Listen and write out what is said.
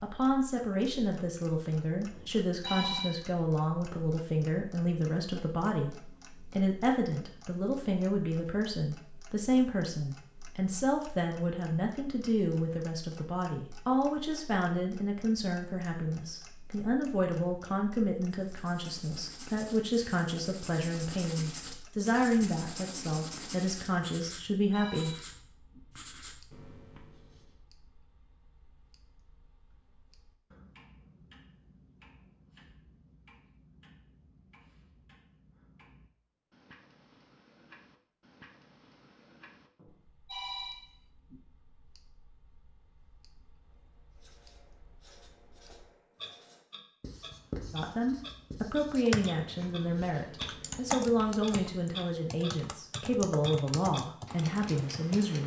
Upon separation of this little finger, should this consciousness go along with the little finger and leave the rest of the body, it is evident the little finger would be the person, the same person, and self then would have nothing to do with the rest of the body, all which is founded in a concern for happiness, the unavoidable concomitant of consciousness, that which is conscious of pleasure and pain, desiring that self that is conscious should be happy. Got them? Appropriating actions and their merit, and so belongs only to intelligent agents, capable of a law, and happiness and misery.